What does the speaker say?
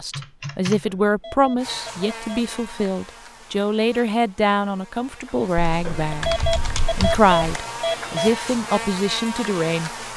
as if it were a promise yet to be fulfilled. Jo laid her head down on a comfortable rag bag and cried, as if in opposition to the rain.